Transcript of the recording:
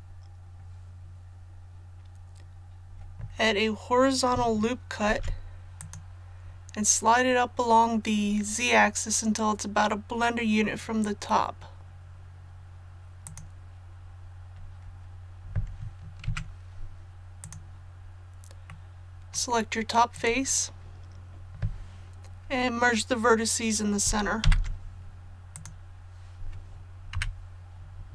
Add a horizontal loop cut and slide it up along the Z-axis until it's about a blender unit from the top. Select your top face and merge the vertices in the center.